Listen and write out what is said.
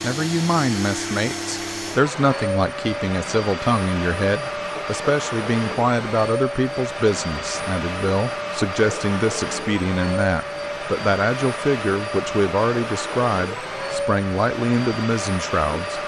Never you mind, messmates. There's nothing like keeping a civil tongue in your head, especially being quiet about other people's business, added Bill, suggesting this expedient and that. But that agile figure, which we have already described, sprang lightly into the mizzen shrouds,